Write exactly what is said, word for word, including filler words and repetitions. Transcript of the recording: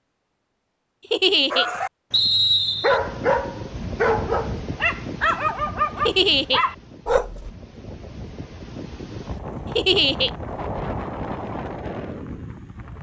(no speech)